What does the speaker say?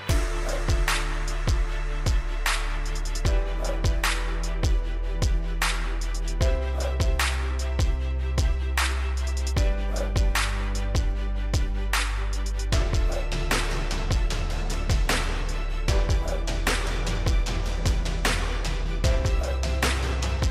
(no speech)